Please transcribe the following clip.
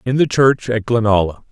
in the church at Glenalla.